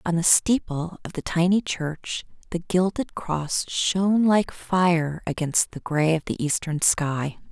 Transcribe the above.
On the steeple of the tiny church, the gilded cross shone like fire against the gray of the eastern sky.